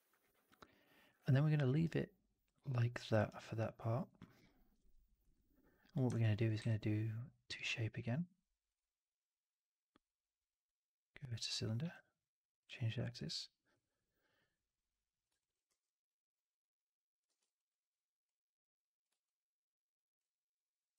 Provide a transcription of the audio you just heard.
And then we're going to leave it like that for that part. And what we're going to do is going to do to shape again. Go to cylinder, change the axis.